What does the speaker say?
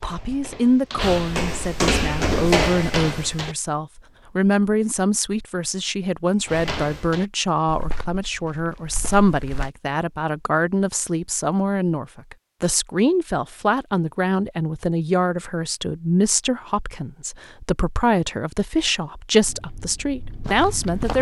"Poppies in the corn," said Miss Mapp over and over to herself, remembering some sweet verses she had once read by Bernard Shaw or Clement Shorter or somebody like that about a garden of sleep somewhere in Norfolk. The screen fell flat on the ground, and within a yard of her stood Mr. Hopkins, the proprietor of the fish shop just up the street. Announcement that